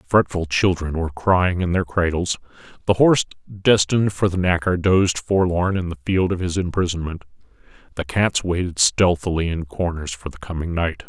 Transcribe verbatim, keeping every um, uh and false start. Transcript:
Fretful children were crying in their cradles. The horse destined for the knacker dozed forlorn in the field of his imprisonment. The cats waited stealthily in corners for the coming night.